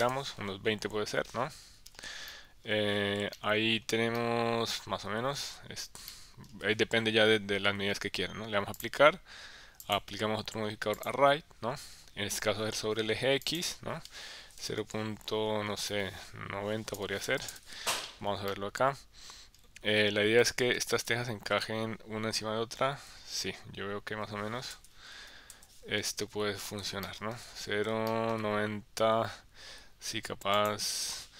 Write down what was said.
digamos, unos 20 puede ser, ¿no? Ahí tenemos más o menos, ahí depende ya de las medidas que quieran, ¿no? Le damos a aplicar, aplicamos otro modificador array, ¿no? En este caso es sobre el eje X, ¿no? 0.90 podría ser. Vamos a verlo acá. La idea es que estas tejas encajen una encima de otra. Sí, yo veo que más o menos esto puede funcionar, ¿no? 0.90, sí, capaz.